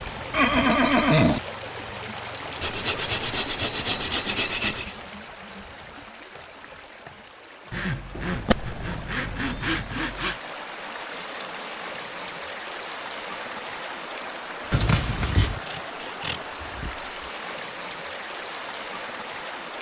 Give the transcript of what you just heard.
(no speech)